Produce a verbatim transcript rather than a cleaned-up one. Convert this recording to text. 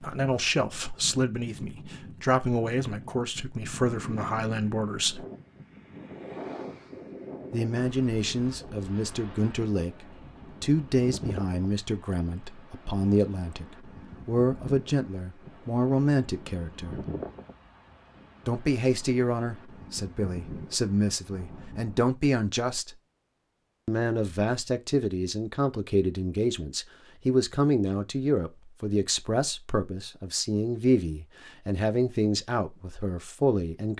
A continental shelf slid beneath me, dropping away as my course took me further from the highland borders. The imaginations of Mister Gunter Lake, two days behind Mister Grammont upon the Atlantic, were of a gentler, more romantic character. "Don't be hasty, Your Honor," said Billy, submissively, "and don't be unjust." A man of vast activities and complicated engagements, he was coming now to Europe for the express purpose of seeing Vivi and having things out with her fully and